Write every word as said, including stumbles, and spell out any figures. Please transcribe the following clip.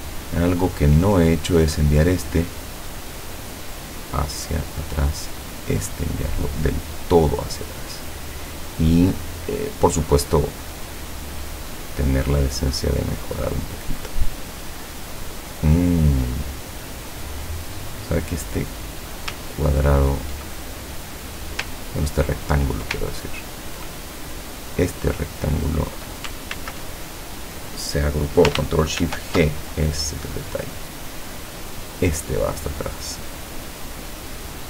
Algo que no he hecho es enviar este hacia atrás, este enviarlo del todo hacia atrás y eh, por supuesto tener la decencia de mejorar un poquito. Mm. Sabe que este cuadrado, bueno, este rectángulo quiero decir, este rectángulo se agrupó, control shift G, ese es el detalle. Este va hasta atrás.